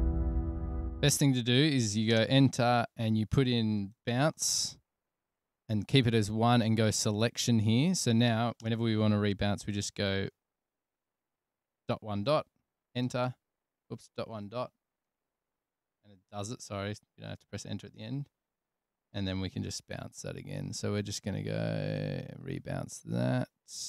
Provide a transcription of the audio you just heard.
Best thing to do is you go enter and you put in bounce and keep it as 1 and go selection here. So now whenever we want to rebounce, we just go .1 enter. Oops, .1 and it does it. Sorry, you don't have to press enter at the end. And then we can just bounce that again. So we're just going to go rebounce that.